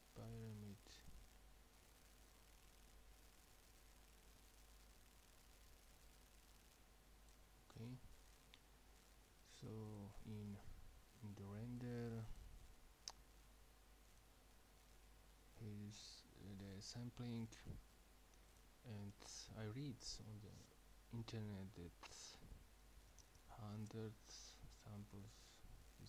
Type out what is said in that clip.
pyramid. Okay, so in the render, here is the sampling, and I read on the internet that 100 samples